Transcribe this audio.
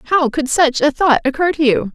How could such a thought occur to you?